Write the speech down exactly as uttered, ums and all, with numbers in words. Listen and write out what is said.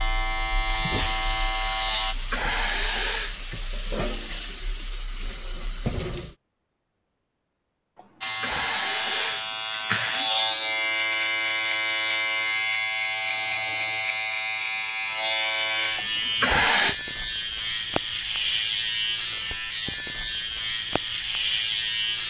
(no speech)